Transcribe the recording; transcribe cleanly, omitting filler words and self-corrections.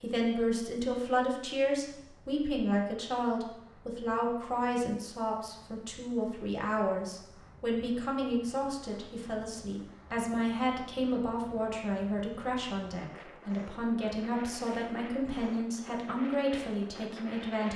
He then burst into a flood of tears, weeping like a child, with loud cries and sobs for 2 or 3 hours. When becoming exhausted, he fell asleep. As my head came above water, I heard a crash on deck, and upon getting up saw that my companions had ungratefully taken advantage